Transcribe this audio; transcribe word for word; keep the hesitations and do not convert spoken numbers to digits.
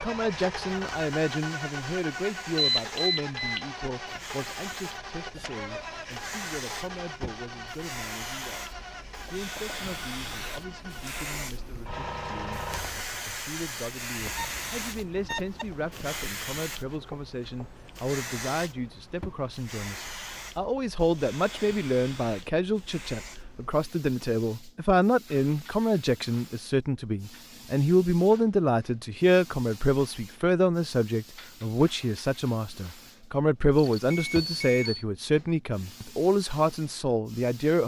Comrade Jackson, I imagine, having heard a great deal about all men being equal, was anxious to test the theory and see whether Comrade Bull was as good a man as he was. The inspection of these was obviously deepening Mister Richard's gloom as he proceeded doggedly with it. Had you been less tensely wrapped up in Comrade Treble's conversation, I would have desired you to step across and join us. I always hold that much may be learned by a casual chit-chat across the dinner table. If I am not in, Comrade Jackson is certain to be, and he will be more than delighted to hear Comrade Preble speak further on the subject of which he is such a master. Comrade Preble was understood to say that he would certainly come. With all his heart and soul, the idea of